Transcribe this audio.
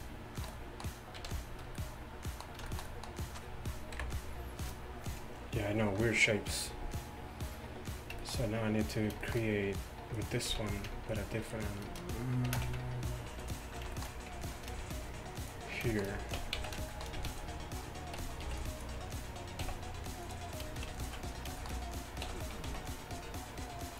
Yeah, I know, weird shapes. So now I need to create with this one, but a different here.